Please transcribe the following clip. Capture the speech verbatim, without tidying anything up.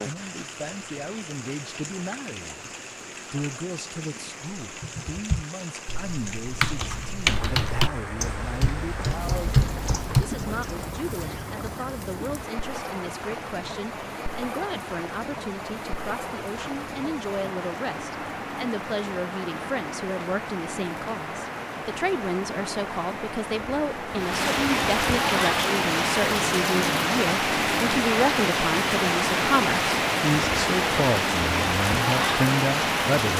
You fancy I was engaged to be married to a girl still at school, three months under sixteen, with a dowry of ninety thousand. Missus Mott was jubilant at the thought of the world's interest in this great question, and glad for an opportunity to cross the ocean and enjoy a little rest, and the pleasure of meeting friends who had worked in the same cause. The trade winds are so called because they blow in a certain definite direction during certain seasons of the year, and can be reckoned upon for the use of commerce. These so-called men have turned out clever